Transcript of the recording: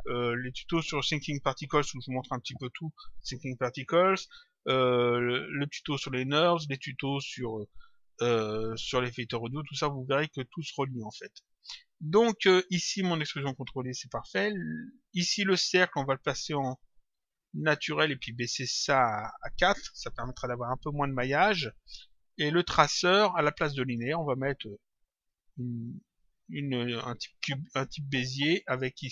les tutos sur Thinking Particles où je vous montre un petit peu tout, Thinking Particles, le tuto sur les nerves, les tutos sur les facteurs audio, tout ça, vous verrez que tout se relie en fait. Donc ici mon extrusion contrôlée c'est parfait, ici le cercle on va le passer en naturel et puis baisser ça à 4, ça permettra d'avoir un peu moins de maillage, et le traceur à la place de linéaire on va mettre un type Bézier avec ici